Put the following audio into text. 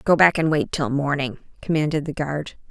"Go back and wait till morning," commanded the guard.